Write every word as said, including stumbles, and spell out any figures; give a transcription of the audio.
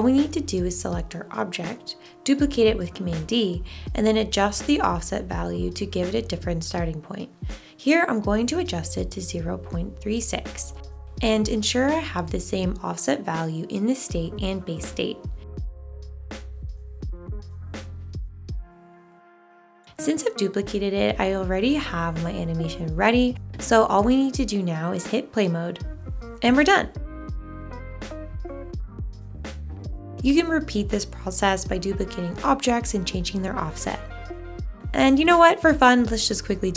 All we need to do is select our object, duplicate it with Command D, and then adjust the offset value to give it a different starting point. Here I'm going to adjust it to zero point three six and ensure I have the same offset value in the state and base state. Since I've duplicated it, I already have my animation ready, so all we need to do now is hit play mode, and we're done. You can repeat this process by duplicating objects and changing their offset. And you know what, for fun, let's just quickly